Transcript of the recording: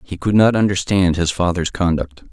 He could not understand his father's conduct.